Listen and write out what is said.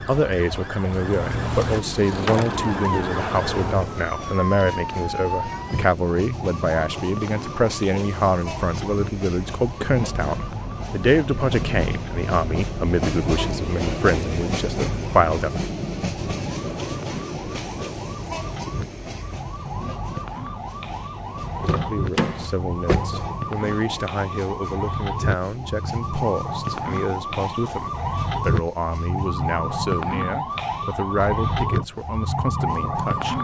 Other aides were coming reviewing, but all save 1 or 2 windows of the house were dark now, and the merrymaking was over. The cavalry, led by Ashby, began to press the enemy hard in front of a little village called Kernstown. The day of departure came, and the army, amid the good wishes of many friends in Winchester, filed out. They rode several minutes. When they reached a high hill overlooking the town, Jackson paused, and the others paused with him. The Federal army was now so near that the rival pickets were almost constantly in touch.